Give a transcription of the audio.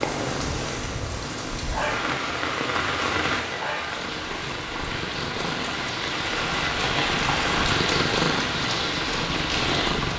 (no speech)